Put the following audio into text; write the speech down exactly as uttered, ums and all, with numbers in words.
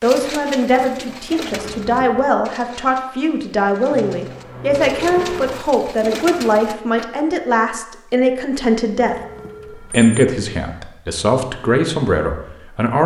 Those who have endeavored to teach us to die well have taught few to die willingly. Yet I cannot but hope that a good life might end at last in a contented death. And get his hand, a soft grey sombrero, an